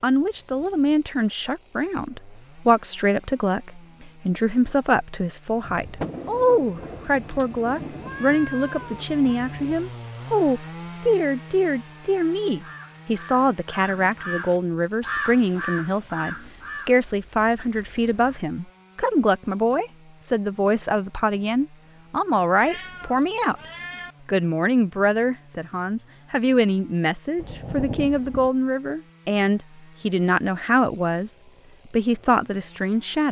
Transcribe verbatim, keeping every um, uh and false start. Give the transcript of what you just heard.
on which the little man turned sharp round, walked straight up to Gluck, and drew himself up to his full height. "Oh!" cried poor Gluck, running to look up the chimney after him. "Oh, dear, dear, dear me!" He saw the cataract of the Golden River springing from the hillside, scarcely five hundred feet above him. "Come, Gluck, my boy," said the voice out of the pot again. "I'm all right. Pour me out." "Good morning, brother," said Hans. "Have you any message for the King of the Golden River?" And he did not know how it was, but he thought that a strange shadow